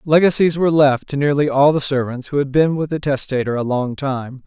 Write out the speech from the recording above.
Legacies were left to nearly all the servants who had been with the testator a long time,